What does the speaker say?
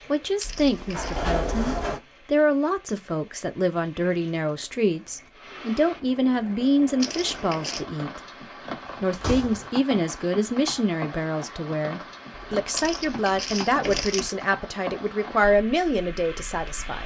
Well, just think, Mr. Felton. There are lots of folks that live on dirty, narrow streets and don't even have beans and fish balls to eat, nor things even as good as missionary barrels to wear. You'll excite your blood, and that would produce an appetite it would require 1 million a day to satisfy.